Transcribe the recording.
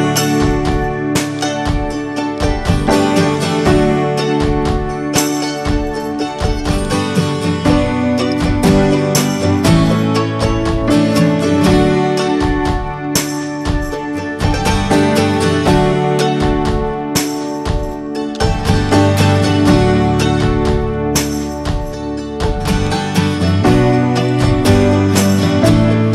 (no speech)